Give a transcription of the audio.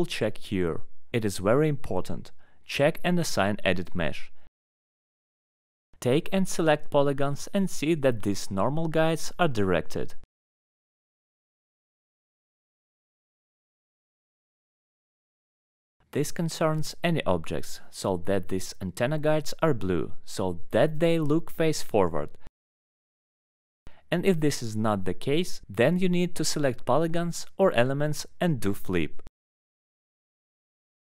check here. It is very important. Check and assign edit mesh. Take and select polygons and see that these normal guides are directed. This concerns any objects, so that these antenna guides are blue, so that they look face forward. And if this is not the case, then you need to select polygons or elements and do flip.